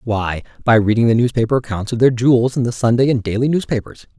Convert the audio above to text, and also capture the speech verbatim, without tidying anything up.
Why? By reading the newspaper accounts of their jewels in the Sunday and daily newspapers.